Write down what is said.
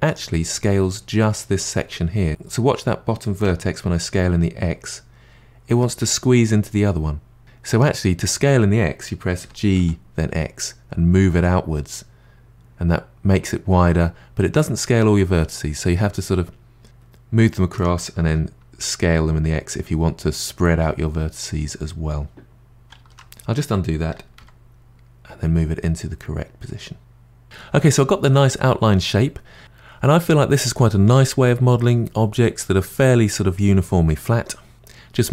actually scales just this section here. So watch that bottom vertex when I scale in the X. It wants to squeeze into the other one. So actually, to scale in the X, you press G, then X, and move it outwards. And that makes it wider, but it doesn't scale all your vertices, so you have to sort of move them across and then scale them in the X if you want to spread out your vertices as well. I'll just undo that and then move it into the correct position. Okay, so I've got the nice outline shape, and I feel like this is quite a nice way of modelling objects that are fairly sort of uniformly flat.